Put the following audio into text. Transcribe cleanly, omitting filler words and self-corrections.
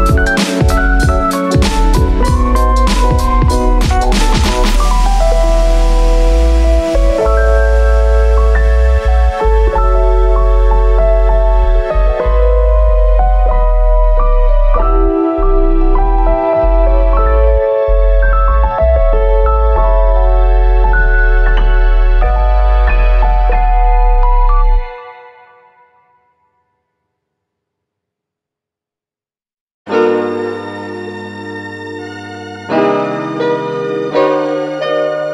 (no speech)